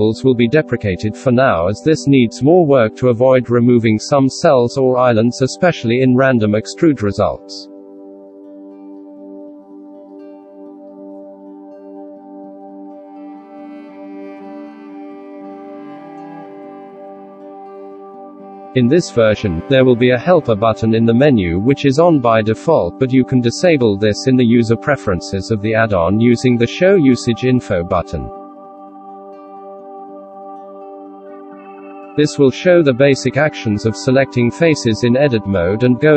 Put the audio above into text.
will be deprecated for now, as this needs more work to avoid removing some cells or islands, especially in random extrude results. In this version, there will be a helper button in the menu which is on by default, but you can disable this in the user preferences of the add-on using the Show Usage Info button. This will show the basic actions of selecting faces in edit mode and go